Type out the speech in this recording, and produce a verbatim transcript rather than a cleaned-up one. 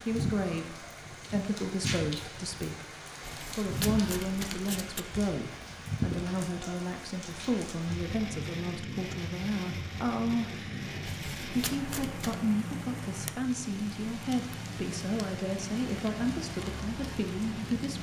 He was grave, ethical disposed to speak, full of wonder when Mister Lennox would go, and allow her to relax into thought on the events of the last quarter of an hour. Oh, if you had but never got this fancy into your head, be so, I dare say, if I understood the kind of feeling you described.